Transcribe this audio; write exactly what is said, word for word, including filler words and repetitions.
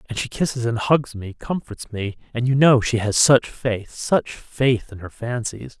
And she kisses and hugs me, comforts me, and you know she has such faith, such faith in her fancies.